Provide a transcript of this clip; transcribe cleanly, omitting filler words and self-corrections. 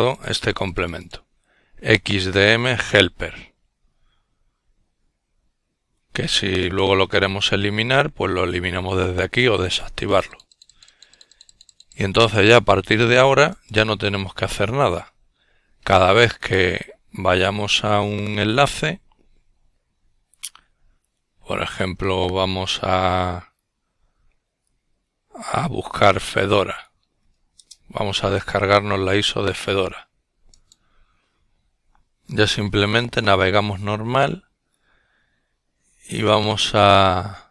este complemento. XDM helper. Que si luego lo queremos eliminar, pues lo eliminamos desde aquí o desactivarlo. Y entonces ya a partir de ahora ya no tenemos que hacer nada. Cada vez que vayamos a un enlace, por ejemplo, vamos a buscar Fedora. Vamos a descargarnos la ISO de Fedora. Ya simplemente navegamos normal y vamos a